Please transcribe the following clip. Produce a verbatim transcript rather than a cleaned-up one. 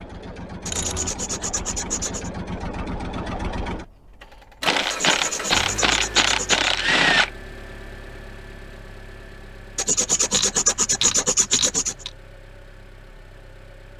(no speech)